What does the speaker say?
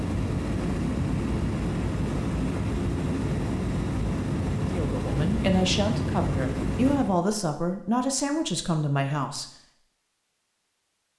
You're the woman, and I shan't cover her. You have all the supper. Not a sandwich has come to my house.